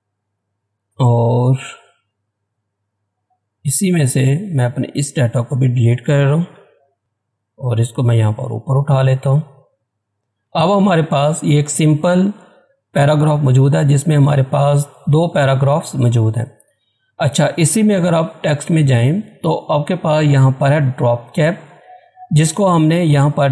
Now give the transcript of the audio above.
और इसी में से मैं अपने इस डाटा को भी डिलीट कर रहा हूँ और इसको मैं यहाँ पर ऊपर उठा लेता हूँ। अब हमारे पास ये एक सिंपल पैराग्राफ मौजूद है जिसमें हमारे पास 2 पैराग्राफ्स मौजूद हैं। अच्छा, इसी में अगर आप टेक्स्ट में जाएं तो आपके पास यहाँ पर है ड्रॉप कैप, जिसको हमने यहाँ पर